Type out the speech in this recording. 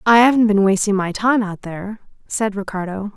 I haven't been wasting my time out there, said Ricardo.